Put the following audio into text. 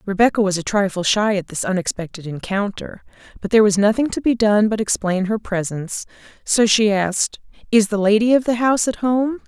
Rebecca was a trifle shy at this unexpected encounter, but there was nothing to be done but explain her presence, so she asked, "Is the lady of the house at home?"